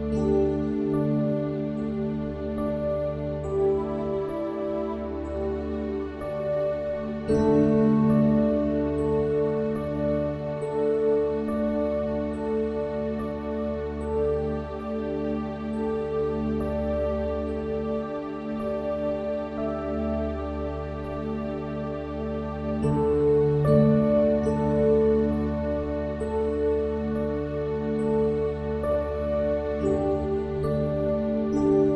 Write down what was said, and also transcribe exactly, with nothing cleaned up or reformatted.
(no speech)